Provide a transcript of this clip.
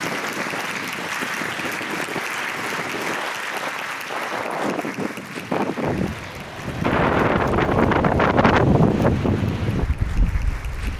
(no speech)